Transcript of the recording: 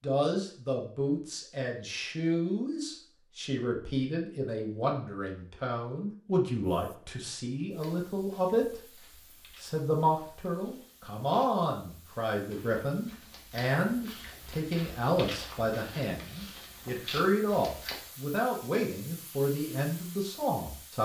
"Does the boots and shoes?" she repeated in a wondering tone. "Would you like to see a little of it?" said the Mock Turtle. "Come on," cried the Gryphon, and, taking Alice by the hand, it hurried off without waiting for the end of the song.